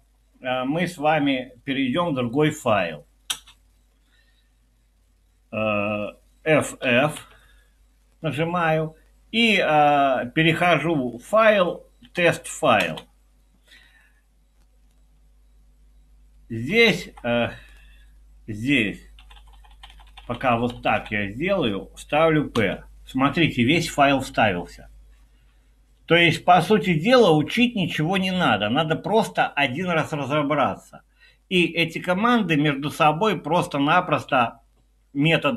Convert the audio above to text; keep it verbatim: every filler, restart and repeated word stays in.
мы с вами перейдем в другой файл. эф эф нажимаю и перехожу в файл, тест файл. Здесь, здесь, пока вот так я сделаю, ставлю P. Смотрите, весь файл вставился. То есть, по сути дела, учить ничего не надо. Надо просто один раз разобраться. И эти команды между собой просто-напросто метод